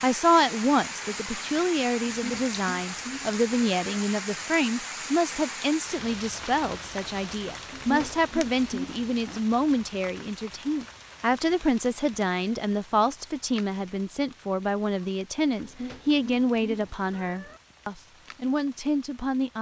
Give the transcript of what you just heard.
I saw at once that the peculiarities of the design, of the vignetting, and of the frame must have instantly dispelled such idea, must have prevented even its momentary entertainment. After the princess had dined, and the false Fatima had been sent for by one of the attendants, he again waited upon her, and went intent upon the